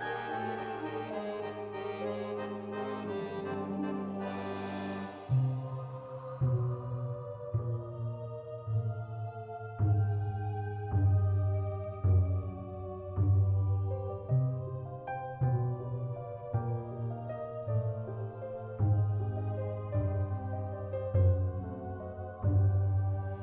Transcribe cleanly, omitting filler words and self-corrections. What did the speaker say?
(no speech)